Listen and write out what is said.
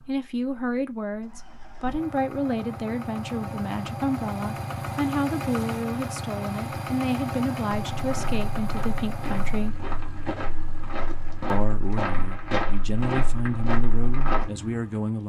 In a few hurried words, Button Bright related their adventure with the magic umbrella and how the Boolooroo had stolen it and they had been obliged to escape into the Pink Country. Far or near, we generally find him on the road as we are going along.